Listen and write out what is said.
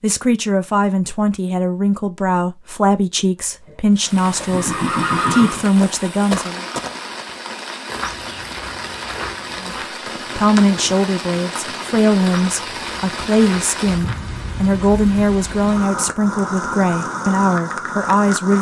This creature of 5 and 20 had a wrinkled brow, flabby cheeks, pinched nostrils, teeth from which the gums had prominent shoulder blades, frail limbs, a clayey skin, and her golden hair was growing out sprinkled with gray. An hour, her eyes riveted